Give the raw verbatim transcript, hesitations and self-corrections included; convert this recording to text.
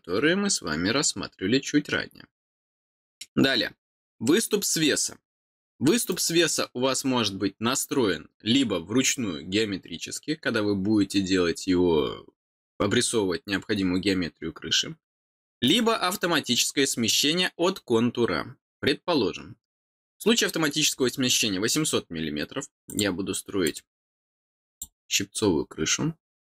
которые мы с вами рассматривали чуть ранее. Далее. Выступ свеса. Выступ свеса у вас может быть настроен либо вручную геометрически, когда вы будете делать его, обрисовывать необходимую геометрию крыши, либо автоматическое смещение от контура. Предположим, в случае автоматического смещения восемьсот миллиметров я буду строить щипцовую крышу.